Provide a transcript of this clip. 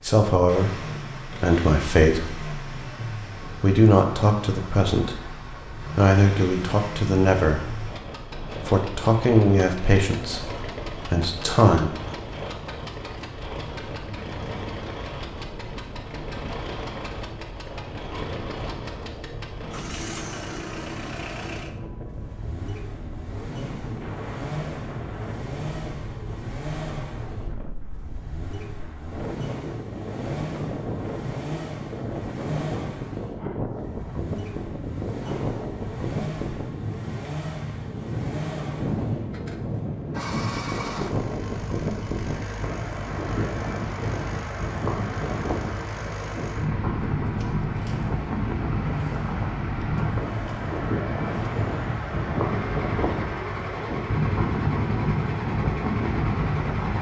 Self, however, and my fate. We do not talk to the present, neither do we talk to the never. For talking we have patience and time.